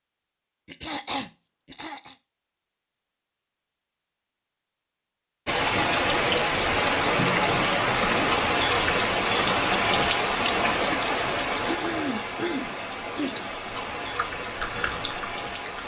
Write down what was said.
(no speech)